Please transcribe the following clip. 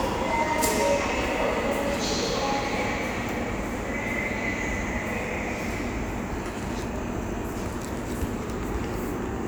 (no speech)